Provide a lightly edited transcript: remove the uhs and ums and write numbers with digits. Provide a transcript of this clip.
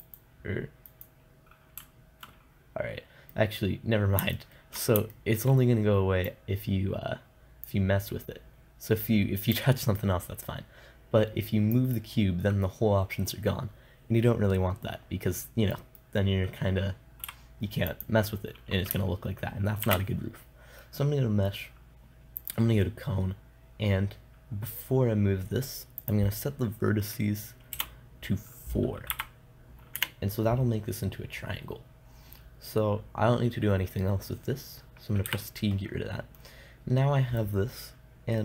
Alright, actually, never mind. So it's only gonna go away if you mess with it. So if you touch something else, that's fine. But if you move the cube, then the whole options are gone. And you don't really want that, because, you know, then you can't mess with it, and it's gonna look like that, and that's not a good roof. So I'm gonna go to mesh, I'm gonna go to cone, and before I move this, I'm gonna set the vertices to 4. And so that'll make this into a triangle. So I don't need to do anything else with this, so I'm gonna press T and get rid of that. Now I have this,